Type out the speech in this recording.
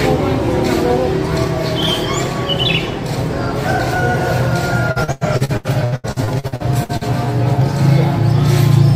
(no speech)